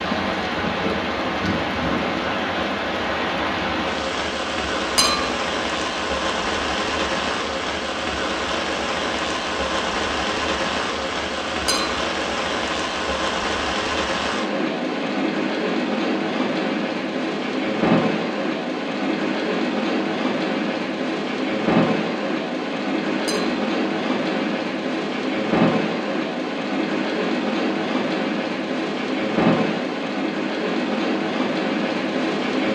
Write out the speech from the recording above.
(no speech)